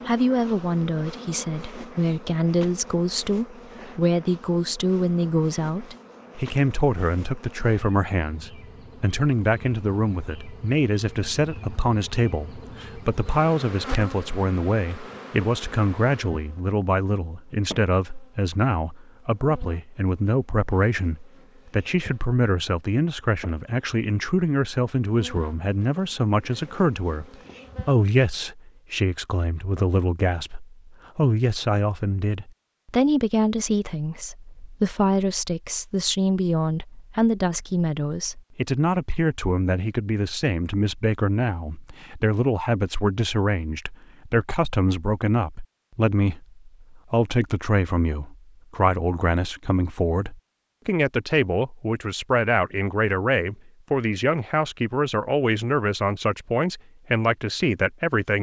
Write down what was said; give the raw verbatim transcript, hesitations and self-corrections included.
"Have you ever wondered," he said, "where candles goes to? Where they goes to when they goes out?" He came toward her and took the tray from her hands, and turning back into the room with it, made as if to set it upon his table. But the piles of his pamphlets were in the way; it was to come gradually, little by little, instead of, as now, abruptly and with no preparation. That she should permit herself the indiscretion of actually intruding herself into his room had never so much as occurred to her. "Oh, yes," she exclaimed, with a little gasp. "Oh, yes, I often did." Then he began to see things: the fire of sticks, the stream beyond, and the dusky meadows. It did not appear to him that he could be the same to Miss Baker now. Their little habits were disarranged, their customs broken up. "Let me... I'll take the tray from you," cried Old Grannis, coming forward. Looking at the table, which was spread out in great array, for these young housekeepers are always nervous on such points, and like to see that everything